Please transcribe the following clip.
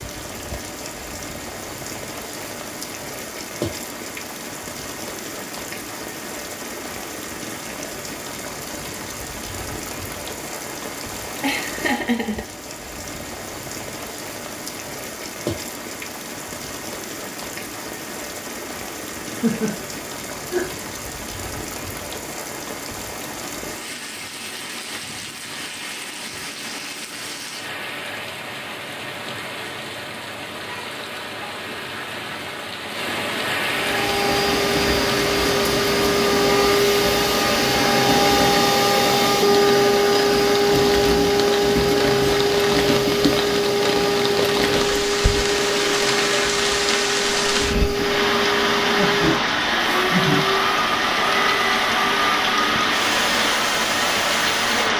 (no speech)